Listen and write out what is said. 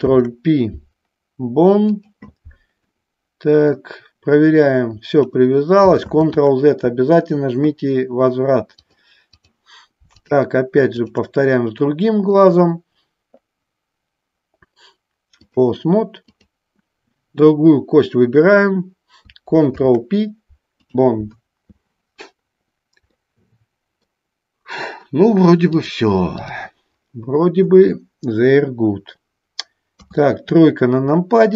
Ctrl-P, бон. Так, проверяем. Все, привязалось. Ctrl-Z. Обязательно жмите возврат. Так, опять же повторяем с другим глазом. Осмод. Другую кость выбираем. Ctrl-P, бон. Ну, вроде бы все. Вроде бы they are good. Так, тройка на нампаде.